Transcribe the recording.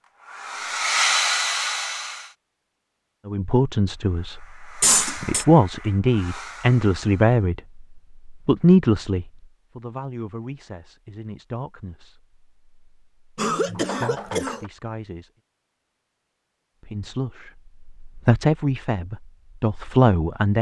No importance to us. It was, indeed, endlessly varied, but needlessly, for the value of a recess is in its darkness. Darkness disguises in slush, that every Feb doth flow and